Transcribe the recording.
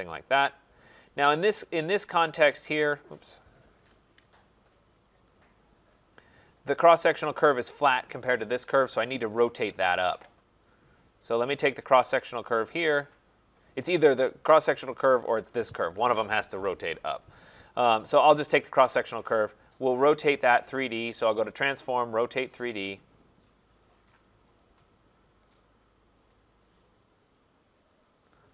like that. Now in this context here, oops, the cross-sectional curve is flat compared to this curve, so I need to rotate that up. So let me take the cross-sectional curve here. It's either the cross-sectional curve or it's this curve. One of them has to rotate up. So I'll just take the cross-sectional curve. We'll rotate that 3D, so I'll go to Transform, Rotate 3D.